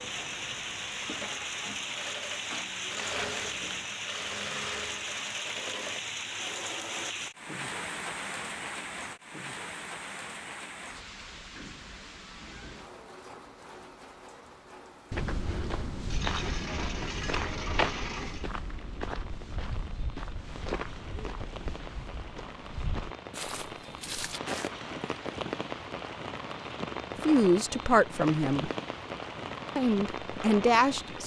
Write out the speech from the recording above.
To part from him, and dashed